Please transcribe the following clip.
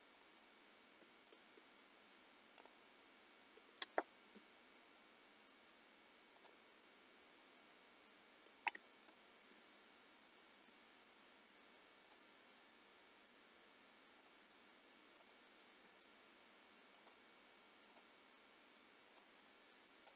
(no speech)